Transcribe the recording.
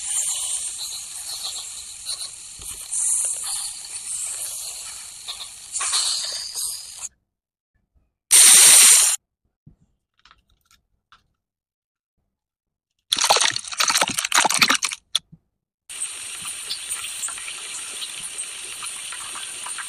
(no speech)